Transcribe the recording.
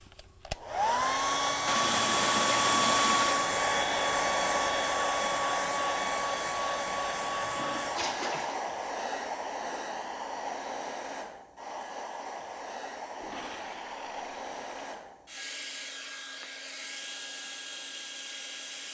(no speech)